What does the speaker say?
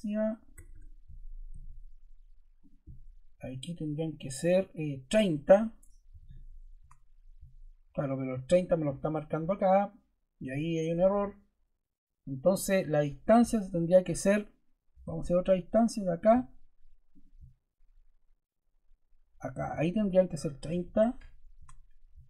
Ya. Aquí tendrían que ser 30. Claro, pero el 30 me lo está marcando acá. Y ahí hay un error. Entonces la distancia tendría que ser, vamos a hacer otra distancia de acá. Acá, ahí tendrían que ser 30.